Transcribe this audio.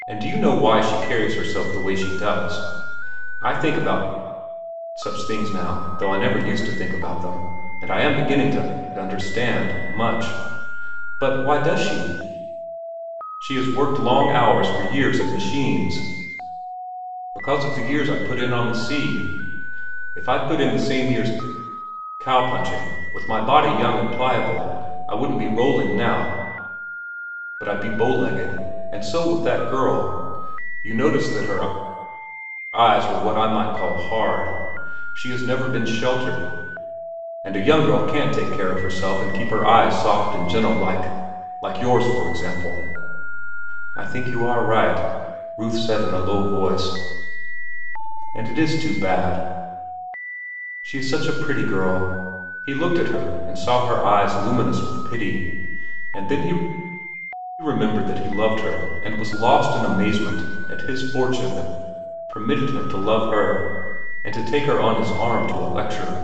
And do you know why she carries herself the way she does? I think about such things now, though I never used to think about them, and I am beginning to understand much. But why does she? She has worked long hours for years at machines. Because of the years I put in on the sea. If I put in the same years cowpunching, with my body young and pliable, I wouldn't be rolling now. But I'd be bow-legged. And so with that girl, you notice that her eyes were what I might call hard. She has never been sheltered. And a young girl can't take care of herself and keep her eyes soft and gentle like yours, for example. I think you are right, Ruth said in a low voice. And it is too bad. She is such a pretty girl. He looked at her and saw her eyes luminous with pity, and then he remembered that he loved her and was lost in amazement at his fortune that permitted him to love her and to take her on his arm to a lecture.